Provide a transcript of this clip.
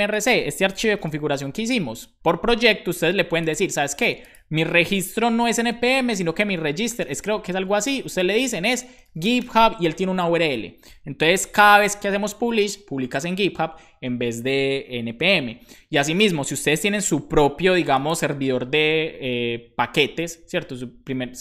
RC, este archivo de configuración que hicimos. Por proyecto ustedes le pueden decir, ¿sabes qué? Mi registro no es NPM, sino que mi register creo que es algo así. Ustedes le dicen es GitHub y él tiene una URL. Entonces cada vez que hacemos publish, publicas en GitHub en vez de NPM. Y asimismo, si ustedes tienen su propio, digamos, servidor de paquetes, ¿cierto?